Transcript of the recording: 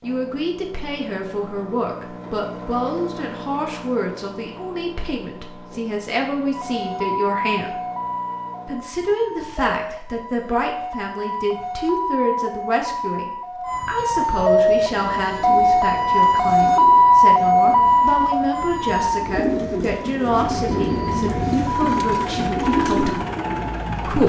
You agreed to pay her for her work, but boast in harsh words of the only payment she has ever received at your hand. Considering the fact that the Bright family did 2/3 of the rescuing, I suppose we shall have to respect your claim, said Nora. But remember, Jessica, that generosity is a beautiful virtue.